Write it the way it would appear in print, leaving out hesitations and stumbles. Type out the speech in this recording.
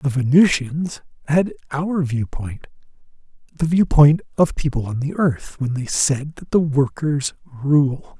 The Venusians had our viewpoint, the viewpoint of people on the earth when they said that the workers rule.